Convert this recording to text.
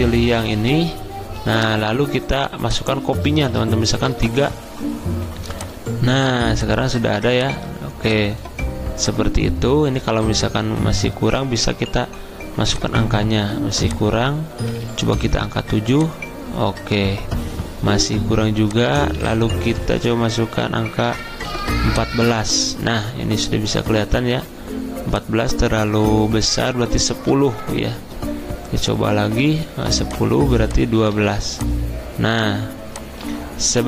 pilih yang ini. Nah, lalu kita masukkan kopinya teman-teman, misalkan 3. Nah, sekarang sudah ada ya. Oke, seperti itu. Ini kalau misalkan masih kurang bisa kita masukkan angkanya. Masih kurang, coba kita angka 7. Oke, masih kurang juga, lalu kita coba masukkan angka 14. Nah, ini sudah bisa kelihatan ya. 14 terlalu besar, berarti 10 ya. Kita coba lagi, 10 berarti 12. Nah,